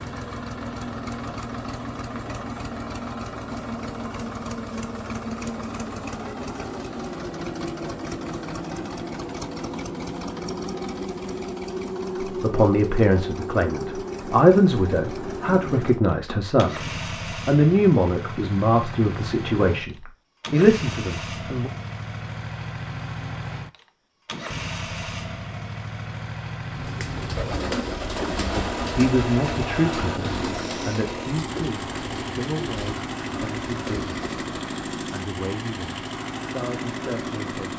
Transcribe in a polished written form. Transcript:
Upon the appearance of the claimant, Ivan's widow had recognised her son, and the new monarch was master of the situation. He listened to them and he was not a true prisoner, and that he too still aware of his business and the way he was. Sergeant 13